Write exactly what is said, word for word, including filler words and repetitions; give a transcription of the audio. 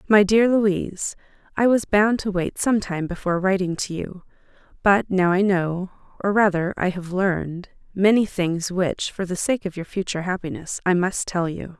My dear Louise, I was bound to wait some time before writing to you, but now I know, or rather I have learned, many things which, for the sake of your future happiness, I must tell you.